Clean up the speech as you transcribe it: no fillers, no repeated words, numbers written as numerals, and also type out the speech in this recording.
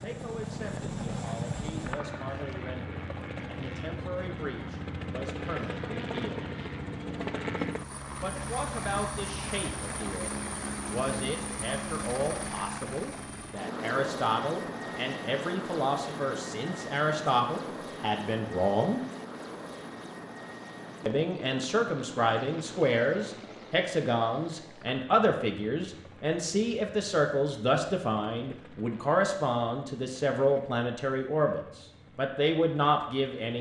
Taco accepted the apology thus heartily rendered, and the temporary breach was permanently healed. But what about the shape of the order? Was it, after all, possible that Aristotle and every philosopher since Aristotle had been wrong? And circumscribing squares, hexagons, and other figures, and see if the circles thus defined would correspond to the several planetary orbits. But they would not give any